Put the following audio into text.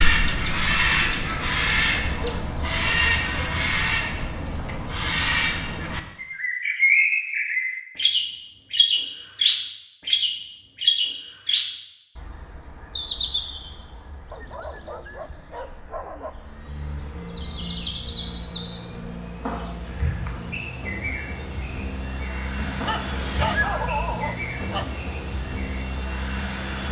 (no speech)